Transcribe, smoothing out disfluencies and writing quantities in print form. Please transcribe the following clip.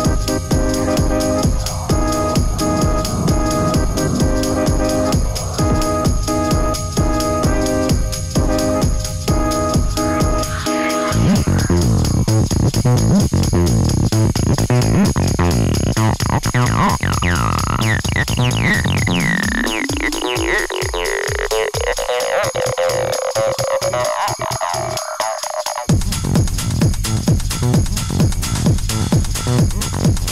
(no speech)